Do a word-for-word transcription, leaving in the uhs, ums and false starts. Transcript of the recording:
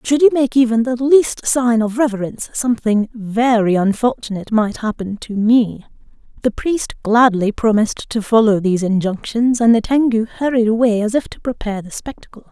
Should you make even the least sign of reverence, something very unfortunate might happen to me." The priest gladly promised to follow these injunctions, and the Tengu hurried away as if to prepare the spectacle.